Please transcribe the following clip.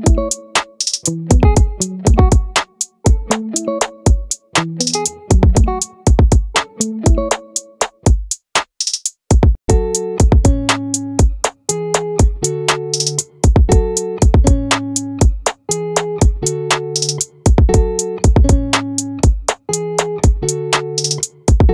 (no speech)